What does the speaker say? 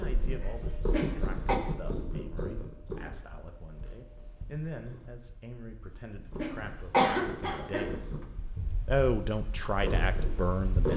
idea of all this practical stuff Amory asked Alec one day. And then, as Amory pretended to be cracked with laughter through the days, "Oh, don't try to act Byrne," the